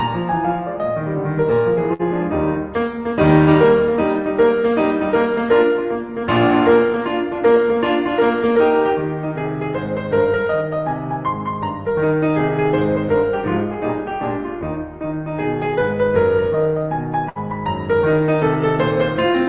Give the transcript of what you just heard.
(no speech)